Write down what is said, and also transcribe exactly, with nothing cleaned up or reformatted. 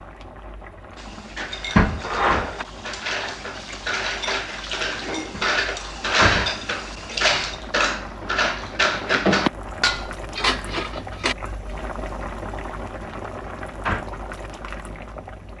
(no speech)